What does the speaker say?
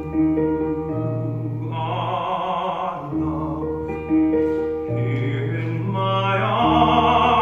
(no speech)